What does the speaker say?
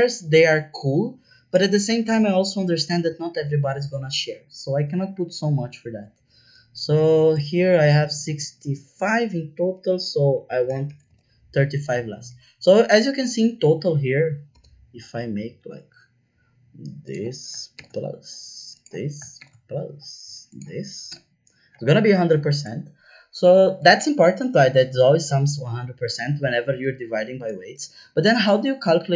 They are cool, but at the same time I also understand that not everybody's gonna share, so I cannot put so much for that. So here I have 65 in total, so I want 35 less. So as you can see in total here, if I make like this plus this plus this, it's gonna be 100%. So that's important, right? That always sums 100% whenever you're dividing by weights. But then how do you calculate